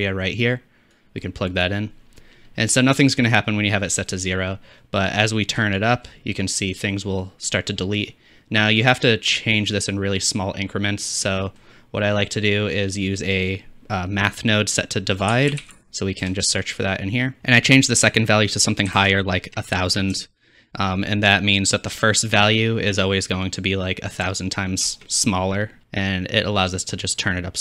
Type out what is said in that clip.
right here. We can plug that in. And so nothing's going to happen when you have it set to 0, but as we turn it up, you can see things will start to delete. Now you have to change this in really small increments, so what I like to do is use a math node set to divide, so we can just search for that in here. And I change the second value to something higher, like 1,000, and that means that the first value is always going to be like 1,000 times smaller, and it allows us to just turn it up